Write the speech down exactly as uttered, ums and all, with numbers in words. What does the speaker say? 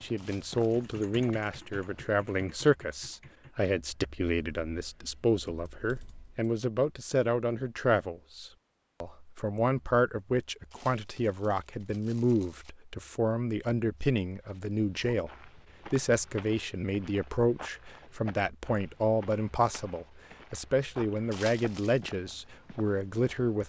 She had been sold to the ringmaster of a travelling circus. I had stipulated on this disposal of her, and was about to set out on her travels, from one part of which a quantity of rock had been removed to form the underpinning of the new jail. This excavation made the approach from that point all but impossible, especially when the ragged ledges were a glitter with